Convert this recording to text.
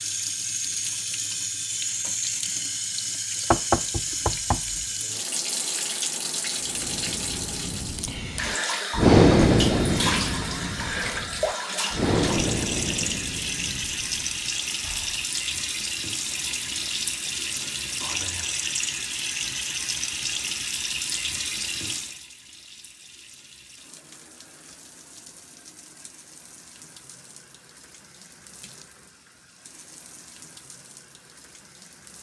(no speech)